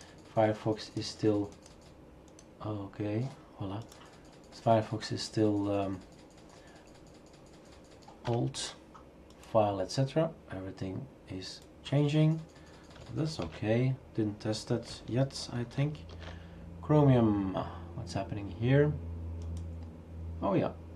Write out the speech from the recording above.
Firefox is still okay. Voila. Firefox is still old file, etc. Everything is changing. That's okay. Didn't test it yet, I think. Chromium. What's happening here? Oh yeah,